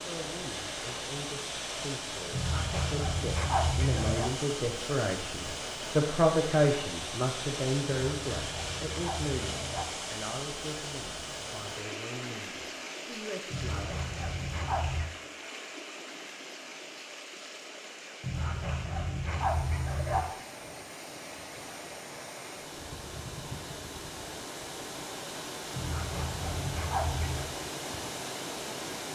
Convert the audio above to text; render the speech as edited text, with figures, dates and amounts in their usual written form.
desperation. The provocation must have been very great. It was moving, and I was looking at by their women. Do you recognize it?